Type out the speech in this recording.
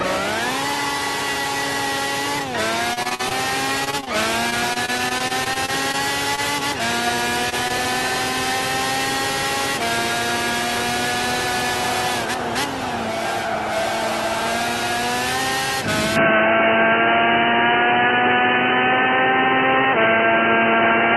(no speech)